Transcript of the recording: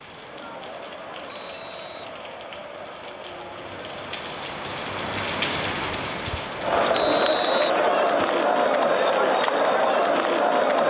(no speech)